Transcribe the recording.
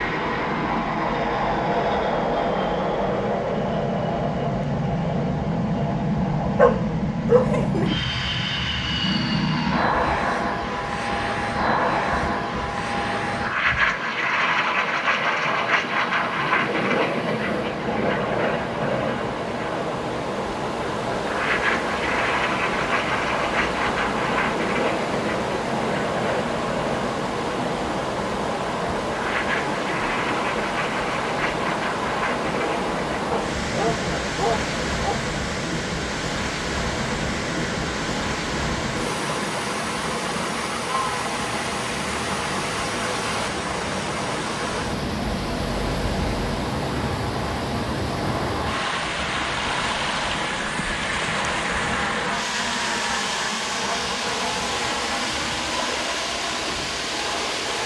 (no speech)